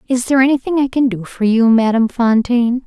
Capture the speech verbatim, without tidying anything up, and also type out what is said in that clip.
Is there anything I can do for you, Madame Fontaine?